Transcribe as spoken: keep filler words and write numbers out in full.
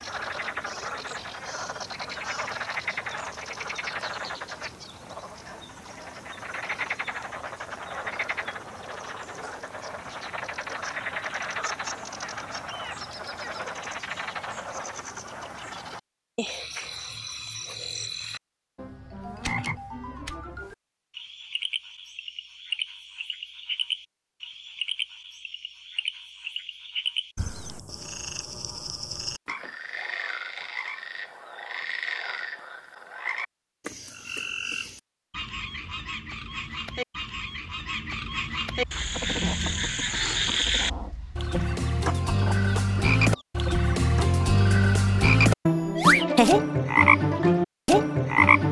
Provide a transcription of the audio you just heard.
Hehe.